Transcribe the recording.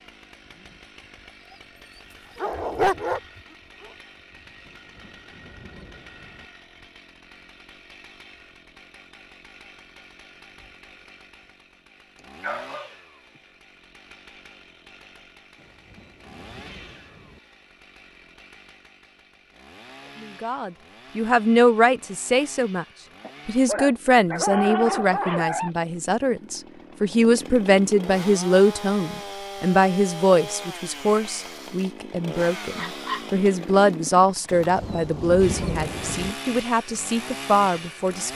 God, you have no right to say so much. But his good friend was unable to recognize him by his utterance, for he was prevented by his low tone, and by his voice, which was hoarse, weak, and broken. For his blood was all stirred up by the blows he had received. He would have to seek afar before discovering